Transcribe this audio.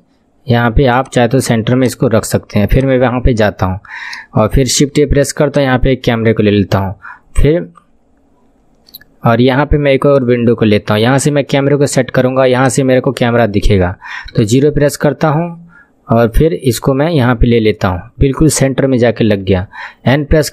यहाँ पे आप चाहे तो सेंटर में इसको रख सकते हैं। फिर मैं वहाँ पे जाता हूँ और फिर शिफ्ट ए प्रेस करता हूँ, यहाँ पे एक कैमरे को ले लेता हूँ फिर, और यहाँ पे मैं एक और विंडो को लेता हूँ। यहाँ से मैं कैमरे को सेट करूँगा, यहाँ से मेरे को कैमरा दिखेगा तो 0 प्रेस करता हूँ और फिर इसको मैं यहाँ पे ले लेता हूँ, बिल्कुल सेंटर में जाके लग गया। N press